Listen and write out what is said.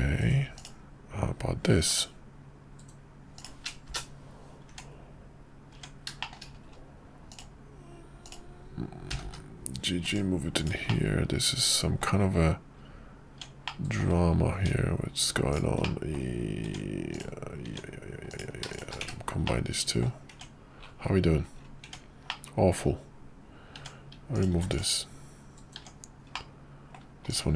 Okay. How about this? GG, move it in here. This is some kind of a drama here. What's going on? Combine these two. How are we doing? Awful. I'll remove this. This one